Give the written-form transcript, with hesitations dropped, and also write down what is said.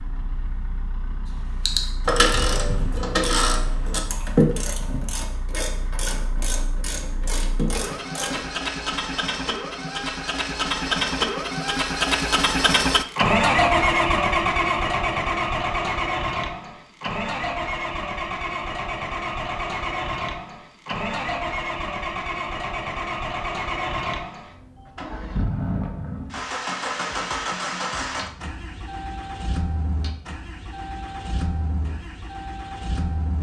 (no speech)